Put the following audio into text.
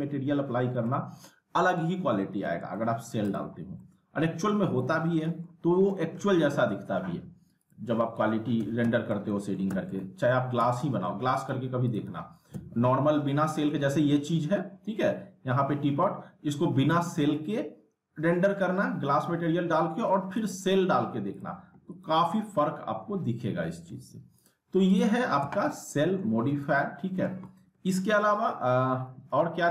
Material apply करना अलग ही quality आएगा अगर आप सेल डालते हो, और एक्चुअल में होता भी है तो वो एक्चुअल जैसा दिखता भी है जब आप क्वालिटी रेंडर करते हो शेडिंग करके। चाहे आप ग्लास ही बनाओ, ग्लास करके कभी देखना, नॉर्मल बिना सेल के, जैसे ये चीज है ठीक है, यहाँ पे टीपॉट, इसको बिना सेल के रेंडर करना ग्लास मटेरियल डाल के और फिर सेल डाल के देखना, तो काफी फर्क आपको दिखेगा इस चीज से। तो ये है आपका सेल मॉडिफायर ठीक है। इसके अलावा और क्या